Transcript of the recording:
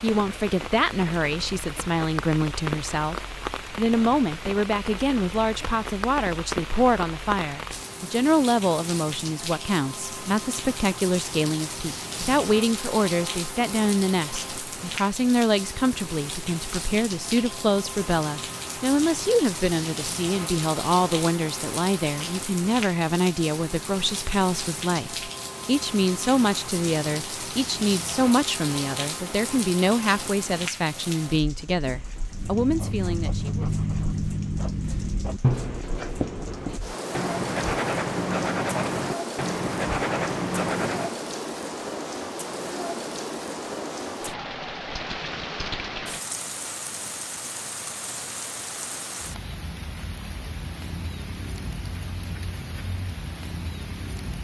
"You won't forget that in a hurry," she said, smiling grimly to herself. And in a moment they were back again with large pots of water, which they poured on the fire. The general level of emotion is what counts, not the spectacular scaling of peaks. Without waiting for orders, they sat down in the nest, and crossing their legs comfortably, began to prepare the suit of clothes for Bella. Now, unless you have been under the sea and beheld all the wonders that lie there, you can never have an idea what the Grotius Palace was like. Each means so much to the other, each needs so much from the other, that there can be no halfway satisfaction in being together. A woman's feeling that she will...